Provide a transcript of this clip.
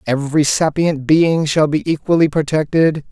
Every sapient being shall be equally protected.